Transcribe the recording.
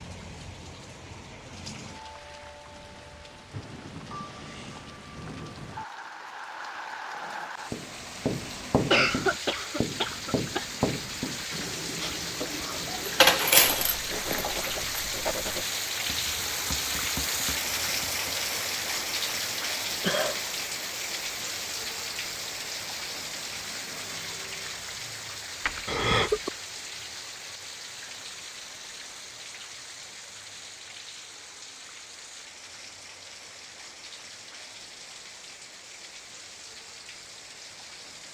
(no speech)